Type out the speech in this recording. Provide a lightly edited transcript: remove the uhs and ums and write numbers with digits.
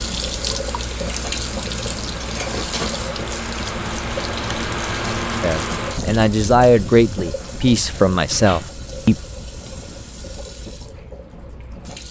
And I desired greatly peace from myself.